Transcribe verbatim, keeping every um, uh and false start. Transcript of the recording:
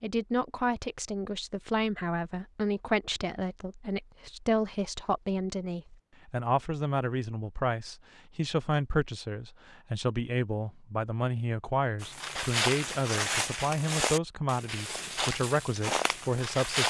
It did not quite extinguish the flame, however, only quenched it a little, and it still hissed hotly underneath. And offers them at a reasonable price, he shall find purchasers, and shall be able, by the money he acquires, to engage others to supply him with those commodities which are requisite for his subsistence.